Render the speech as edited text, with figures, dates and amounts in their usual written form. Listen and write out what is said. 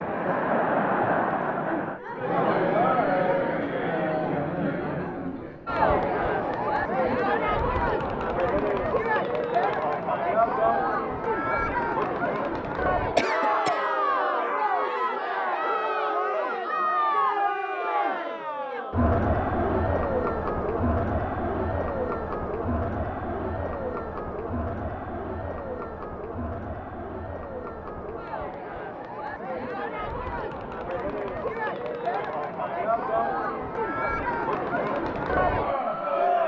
(no speech)